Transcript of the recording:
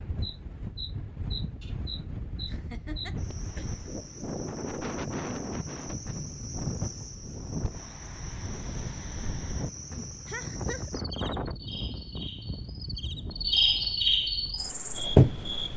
(no speech)